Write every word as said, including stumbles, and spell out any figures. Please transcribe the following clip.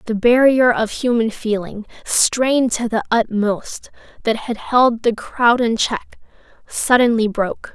the barrier of human feeling, strained to the utmost, that had held the crowd in check, suddenly broke.